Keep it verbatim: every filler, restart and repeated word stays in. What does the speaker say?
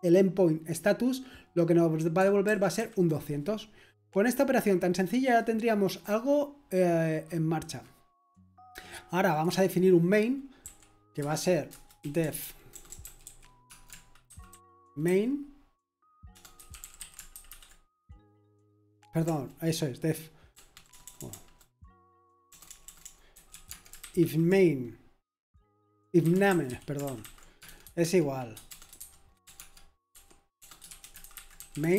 el endpoint status, lo que nos va a devolver va a ser un doscientos. Con esta operación tan sencilla ya tendríamos algo eh, en marcha. Ahora vamos a definir un main que va a ser def main. Perdón, eso es, def. Bueno. If main, if name, perdón, es igual. Main